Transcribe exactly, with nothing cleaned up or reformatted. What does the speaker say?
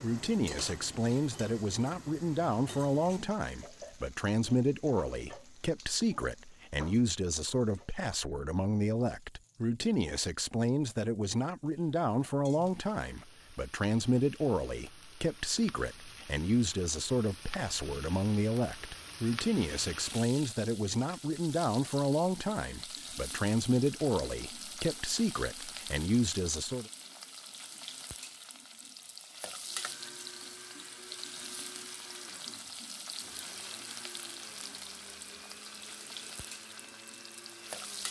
Rutinius explains that it was not written down for a long time, but transmitted orally, kept secret, and used as a sort of password among the elect. Rutinius explains that it was not written down for a long time, but transmitted orally, kept secret, and used as a sort of password among the elect. Rutinius explains that it was not written down for a long time, but transmitted orally, kept secret, and used as a sort of